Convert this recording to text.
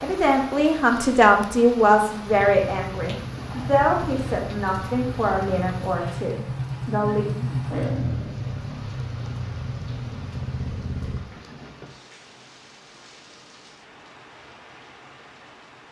Evidently, Humpty Dumpty was very angry, though he said nothing for a minute or two.